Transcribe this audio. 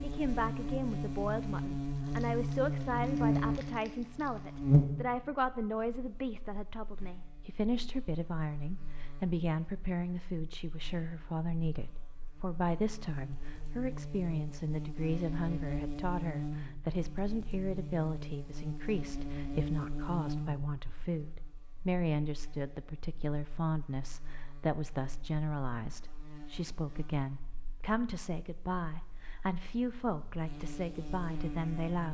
We came back again with the boiled mutton, and I was so excited by the appetizing smell of it that I forgot the noise of the beast that had troubled me. She finished her bit of ironing and began preparing the food she was sure her father needed, for by this time her experience in the degrees of hunger had taught her that his present irritability was increased, if not caused, by want of food. Mary understood the particular fondness that was thus generalized. She spoke again. "Come to say good-bye, and few folk like to say good-bye to them they love.